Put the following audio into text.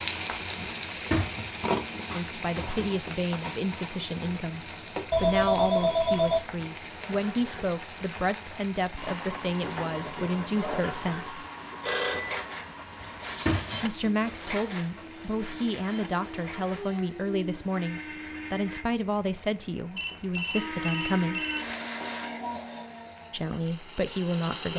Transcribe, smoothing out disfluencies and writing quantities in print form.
by the piteous bane of insufficient income. But now almost he was free. When he spoke, the breadth and depth of the thing it was would induce her assent. "Mr. Max told me, both he and the doctor telephoned me early this morning, that in spite of all they said to you, you insisted on coming." Gently, but he will not forget.